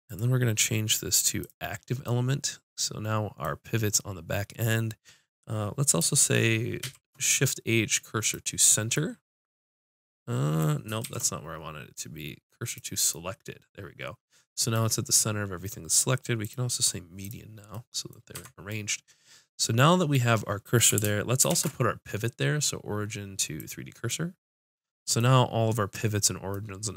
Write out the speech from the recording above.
And then we're going to change this to active element. So now our pivot's on the back end. Let's also say Shift H cursor to center. Nope, that's not where I wanted it to be. Cursor to selected. There we go. So now it's at the center of everything that's selected. We can also say median now so that they're arranged. So now that we have our cursor there, let's also put our pivot there. So origin to 3D cursor. So now all of our pivots and origins and